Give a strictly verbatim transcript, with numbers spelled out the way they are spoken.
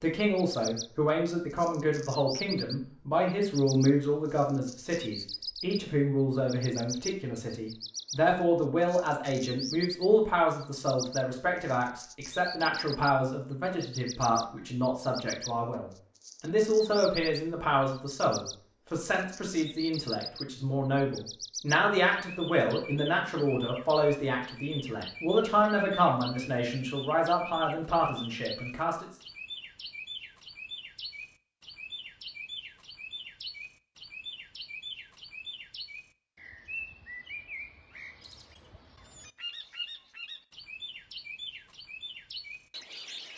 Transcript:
The king also, who aims at the common good of the whole kingdom, by his rule moves all the governors of cities, each of whom rules over his own particular city. Therefore the will, as agent, moves all the powers of the soul to their respective acts, except the natural powers of the vegetative part, which are not subject to our will. And this also appears in the powers of the soul, for sense precedes the intellect, which is more noble. Now the act of the will, in the natural order, follows the act of the intellect. Will the time ever come when this nation shall rise up higher than partisanship and cast its...